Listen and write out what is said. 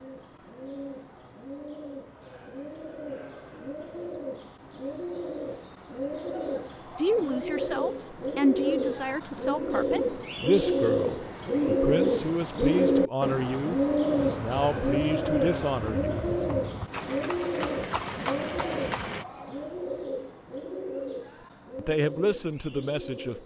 Do you lose yourselves? And do you desire to sell carpet? This girl, the prince who is pleased to honor you, is now pleased to dishonor you. They have listened to the message of